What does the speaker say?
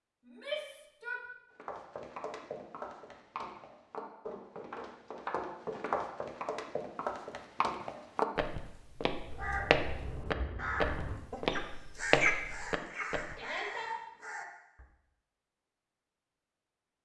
(no speech)